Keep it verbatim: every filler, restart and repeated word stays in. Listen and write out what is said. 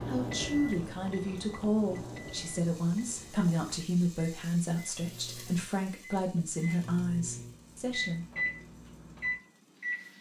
"How truly kind of you to call," she said at once, coming up to him with both hands outstretched and frank gladness in her eyes. "Session."